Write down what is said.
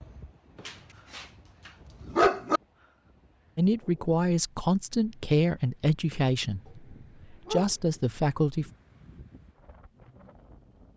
And it requires constant care and education, just as the faculty